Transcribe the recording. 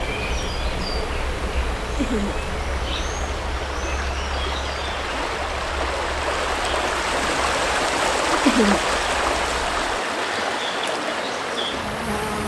(no speech)